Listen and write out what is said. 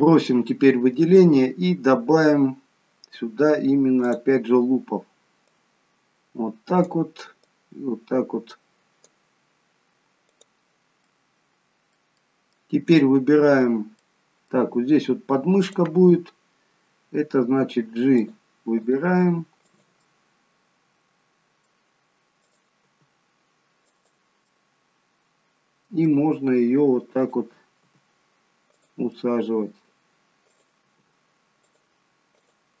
Бросим теперь выделение и добавим сюда именно опять же лупов. Вот так вот. И вот так вот. Теперь выбираем. Так, вот здесь вот подмышка будет. Это значит G выбираем. И можно ее вот так вот усаживать.